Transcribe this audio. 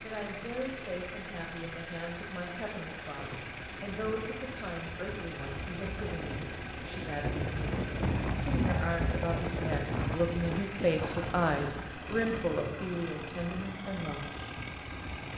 that I am very safe and happy in the hands of my Heavenly Father, and those of the kind earthly ones He has given me," she added in a whisper, putting her arms about his neck, looking in his face with eyes brimful of feeling of tenderness and love.